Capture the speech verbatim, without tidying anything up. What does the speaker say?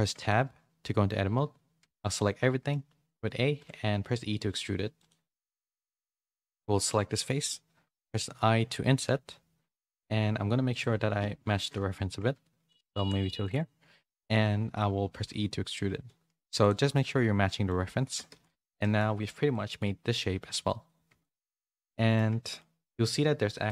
Press tab to go into edit mode. I'll select everything with A and press E to extrude it. We'll select this face, press I to inset, and I'm going to make sure that I match the reference a bit. So maybe till here, and I will press E to extrude it. So just make sure you're matching the reference. And now we've pretty much made this shape as well. And you'll see that there's